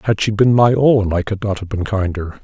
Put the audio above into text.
Had she been my own, I could not have been kinder.